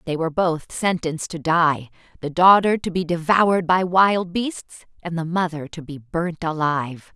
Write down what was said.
They were both sentenced to die, the daughter to be devoured by wild beasts, and the mother to be burnt alive.